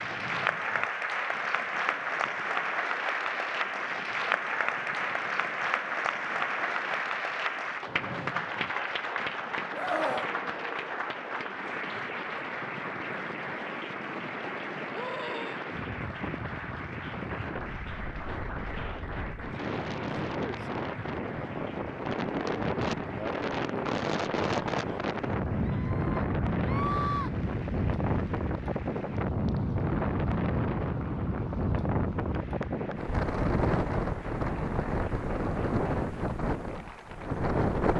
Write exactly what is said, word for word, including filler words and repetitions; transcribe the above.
(no speech)